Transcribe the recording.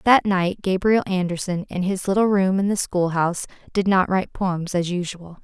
That night, Gabriel Anderson, in his little room in the schoolhouse, did not write poems as usual.